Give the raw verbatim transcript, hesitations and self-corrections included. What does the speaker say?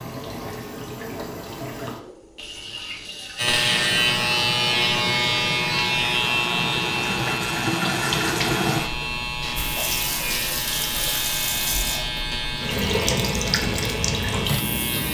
(no speech)